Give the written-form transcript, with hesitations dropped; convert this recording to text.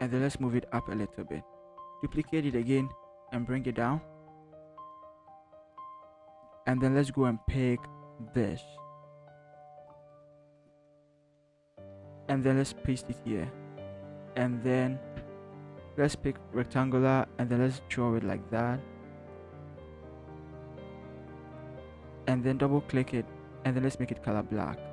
and then let's move it up a little bit. Duplicate it again and bring it down, and then let's go and pick this, and then let's paste it here, and then let's pick rectangular, and then let's draw it like that, and then double click it, and then let's make it color black.